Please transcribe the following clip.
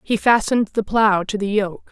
He fastened the plow to the yoke.